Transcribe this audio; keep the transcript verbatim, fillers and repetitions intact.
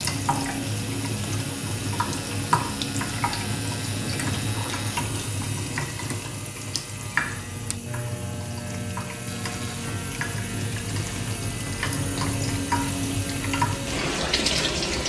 (no speech)